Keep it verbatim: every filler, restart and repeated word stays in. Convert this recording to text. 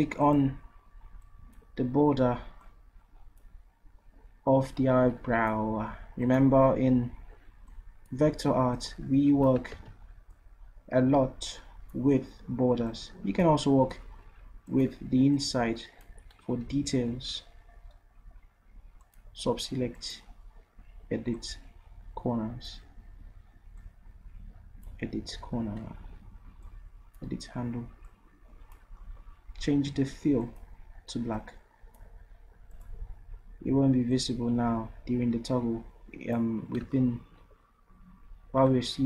click on the border of the eyebrow. Remember, in vector art we work a lot with borders. You can also work with the inside for details. Select, edit corners, edit corner, edit handle, change the fill to black. It won't be visible now during the toggle um, within while we're